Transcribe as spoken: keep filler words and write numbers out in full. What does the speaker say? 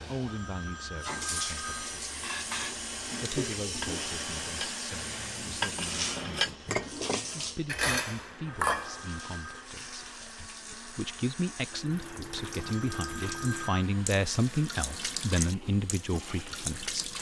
old and valued service station properties. The people those stupidity and feebleness in the contractors, which gives me excellent hopes of getting behind it and finding there something else than an individual frequent.